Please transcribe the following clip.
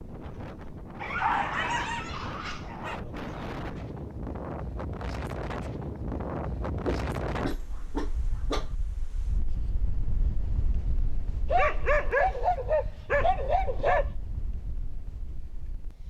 (no speech)